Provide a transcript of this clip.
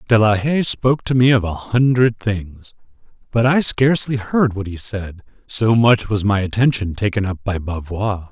De la Haye spoke to me of 100 things, but I scarcely heard what he said, so much was my attention taken up by Bavois.